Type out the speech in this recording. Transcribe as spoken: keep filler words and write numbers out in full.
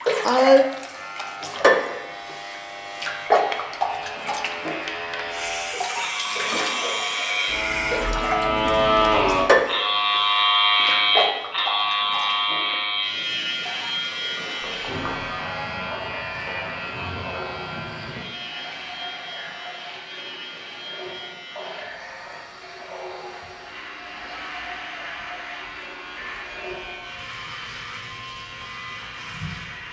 Uh,